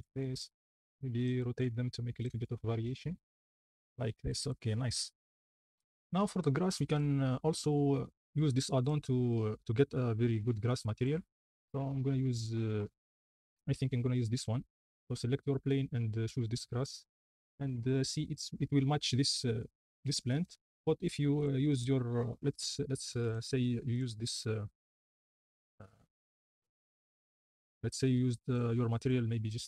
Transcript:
this, maybe rotate them to make a little bit of variation like this. Okay, nice. Now for the grass, we can also use this add-on to get a very good grass material. So I'm going to use, I think I'm going to use this one. So select your plane and choose this grass, and see it will match this this plant. But if you use your let's say you use this let's say you used your material maybe just